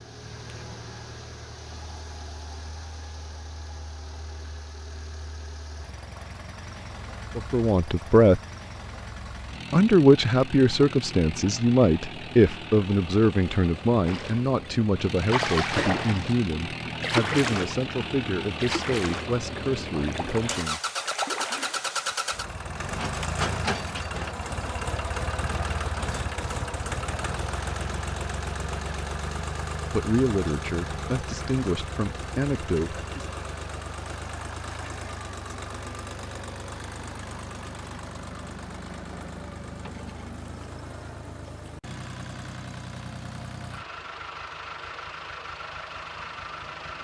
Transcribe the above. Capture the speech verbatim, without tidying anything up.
For want of breath, under which happier circumstances you might, if of an observing turn of mind, and not too much of a housewife to be inhuman, have given a central figure of this story less cursory attention. But real literature, as distinguished from anecdote,